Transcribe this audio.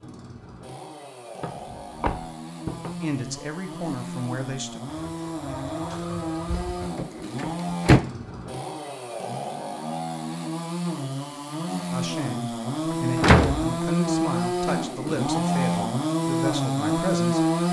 And it's every corner from where they start. Hashem, and a cunning smile touched the lips of Pharaoh, who vessel my presence.